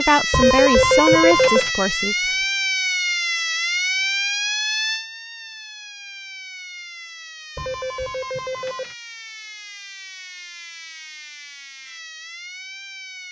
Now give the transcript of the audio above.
about some very sonorous discourses.